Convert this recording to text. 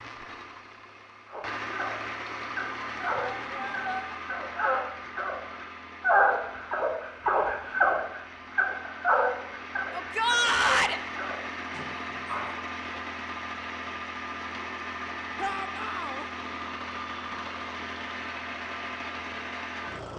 (no speech)